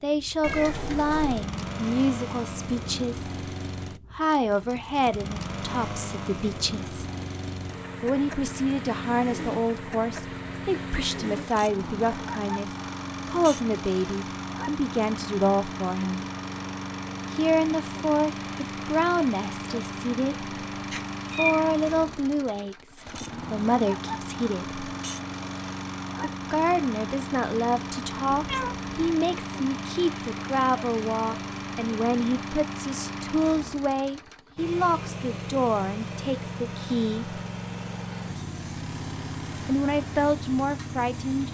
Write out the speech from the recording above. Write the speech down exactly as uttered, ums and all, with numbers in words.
They shall go flying, musical speeches, high overhead in the tops of the beeches. But when he proceeded to harness the old horse, they pushed him aside with rough kindness, called him a baby, and began to do it all for him. Here in the forest the brown nest is seated, four little blue eggs the mother keeps heated. The gardener does not love to talk, he makes him keep the gravel walk, and when he puts his tools away, he locks the door and takes the key. And when I felt more frightened,